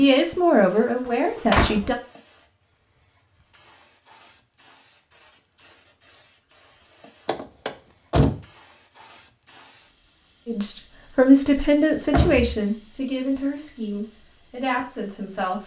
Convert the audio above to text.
He is, moreover, aware that she does. From his dependent situation to give into her scheme, and absents himself